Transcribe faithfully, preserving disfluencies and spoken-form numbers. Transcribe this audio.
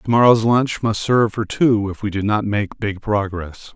Tomorrow's lunch must serve for two if we do not make big progress.